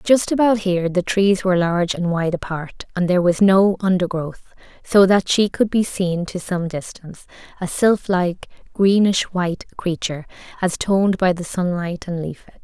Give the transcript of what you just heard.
Just about here the trees were large and wide apart, and there was no undergrowth, so that she could be seen to some distance, a sylph-like, greenish-white creature, as toned by the sunlight and leafage.